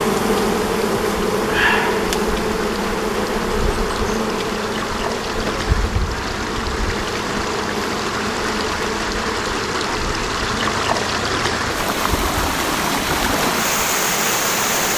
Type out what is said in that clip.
(no speech)